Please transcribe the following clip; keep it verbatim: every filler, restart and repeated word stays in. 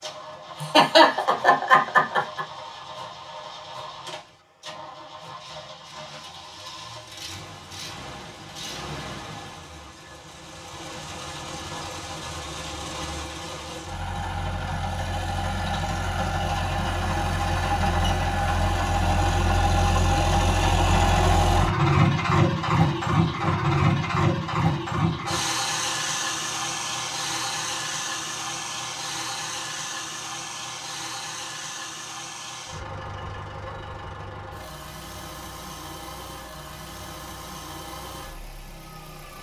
(no speech)